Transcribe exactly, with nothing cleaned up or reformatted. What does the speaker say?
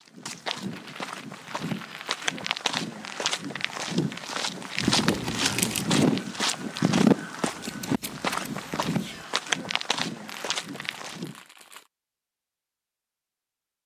(no speech)